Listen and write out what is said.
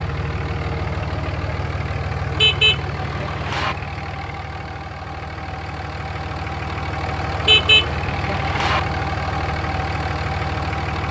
(no speech)